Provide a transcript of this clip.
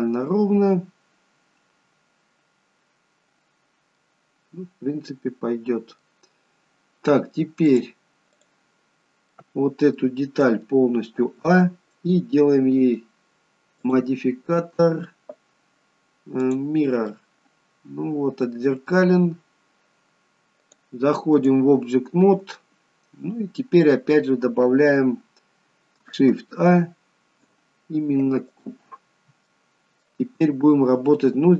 ровно. Ну, в принципе, пойдет. Так, теперь вот эту деталь полностью А. И делаем ей модификатор Mirror. Ну вот, отзеркален. Заходим в Object Mode. Ну и теперь опять же добавляем Shift A. Именно куб. Теперь будем работать. Ну,